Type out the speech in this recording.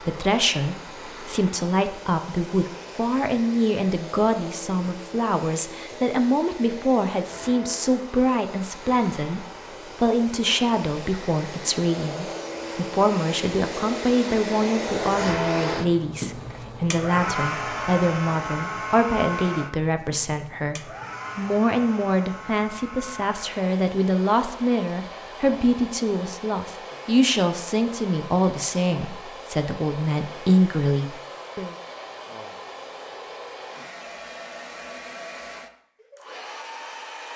The treasure seemed to light up the wood far and near, and the gaudy summer flowers that a moment before had seemed so bright and splendid fell into shadow before its radiance. The former should be accompanied by one or two other married ladies, and the latter by their mother or by a lady to represent her. More and more the fancy possessed her that with the lost mirror her beauty too was lost. "You shall sing to me all the same," said the old man angrily.